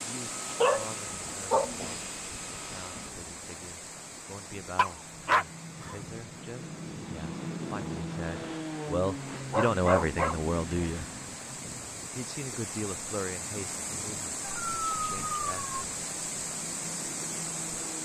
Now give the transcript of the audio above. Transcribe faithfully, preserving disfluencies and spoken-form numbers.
use the fog and sounds that we figure won't be a battle. Is there, Jim? Yeah, finally he said. Well, you don't know everything in the world, do you? He'd seen a good deal of flurry and haste in the movement, which changed fast.